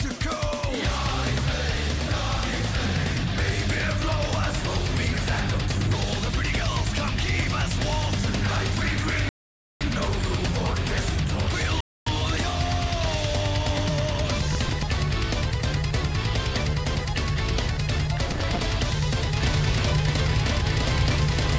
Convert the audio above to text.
(no speech)